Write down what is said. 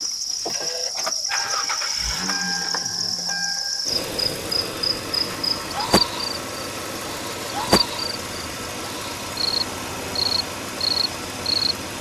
(no speech)